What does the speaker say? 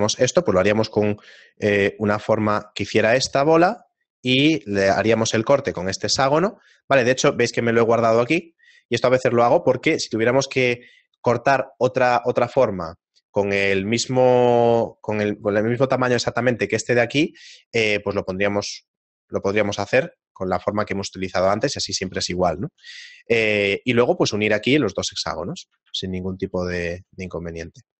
esto, pues lo haríamos con una forma que hiciera esta bola y le haríamos el corte con este hexágono. Vale, de hecho, veis que me lo he guardado aquí y esto a veces lo hago porque si tuviéramos que cortar otra forma con el mismo tamaño exactamente que este de aquí, pues lo podríamos hacer con la forma que hemos utilizado antes y así siempre es igual, ¿no? Y luego, pues unir aquí los dos hexágonos sin ningún tipo de inconveniente.